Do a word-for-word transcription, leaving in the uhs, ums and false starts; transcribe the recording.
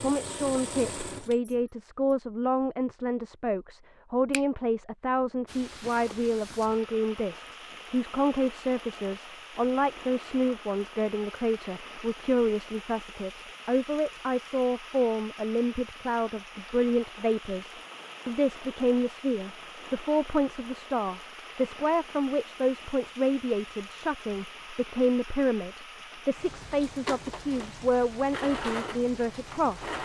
From its shorn tip radiated scores of long and slender spokes, holding in place a thousand feet wide wheel of wan green discs, whose concave surfaces, unlike those smooth ones girding the crater, were curiously faceted. Over it I saw form a limpid cloud of brilliant vapours. This became the sphere, the four points of the star. The square from which those points radiated, shutting, became the pyramid. The six faces of the cubes were, when opened, the inverted cross.